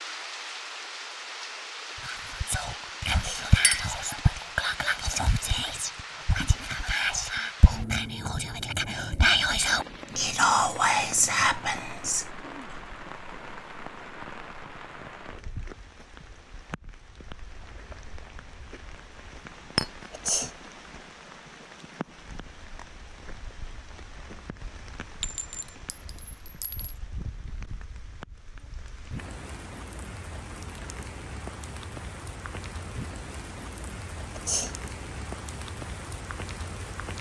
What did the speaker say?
It always happens.